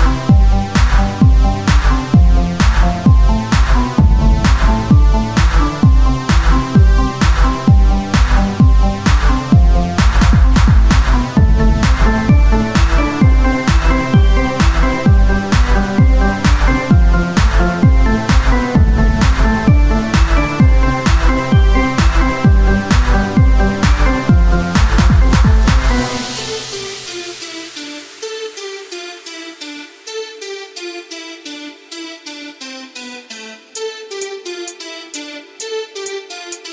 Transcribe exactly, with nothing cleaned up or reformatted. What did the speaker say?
(no speech)